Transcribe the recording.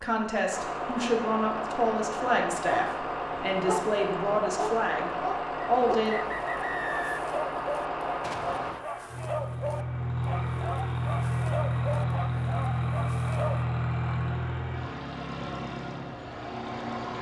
contest who should run up the tallest flagstaff and display the broadest flag all day.